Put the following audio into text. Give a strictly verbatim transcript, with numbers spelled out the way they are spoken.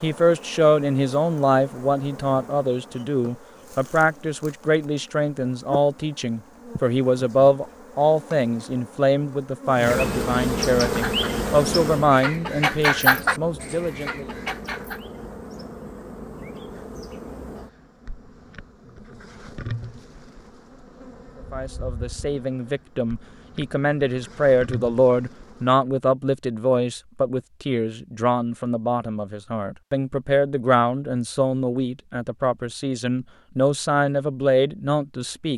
He first showed in his own life what he taught others to do, a practice which greatly strengthens all teaching, for he was above all things inflamed with the fire of divine charity, of sober mind and patience, most diligently. Of the saving victim, he commended his prayer to the Lord, not with uplifted voice, but with tears drawn from the bottom of his heart. Having prepared the ground and sown the wheat at the proper season, no sign of a blade, not to speak